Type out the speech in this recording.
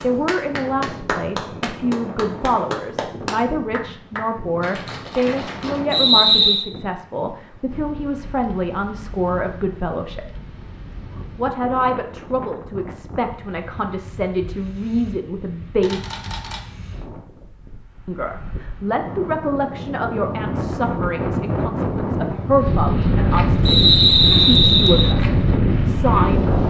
There were in the last place a few good followers, neither rich nor poor, famous nor yet remarkably successful, with whom he was friendly on the score of good fellowship. What had I but trouble to expect when I condescended to reason with a base anger? Let the recollection of your aunt's sufferings in consequence of her folly and obstinacy teach you a lesson. Sign